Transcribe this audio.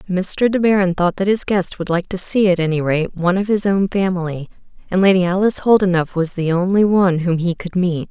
Mr. de Baron thought that his guest would like to see at any rate one of his own family, and Lady Alice Holdenough was the only one whom he could meet.